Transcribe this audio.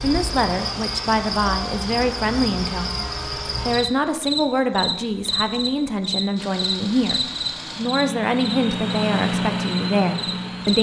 In this letter, which by the by is very friendly in tone, there is not a single word about G's having the intention of joining me here, nor is there any hint that they are expecting me there.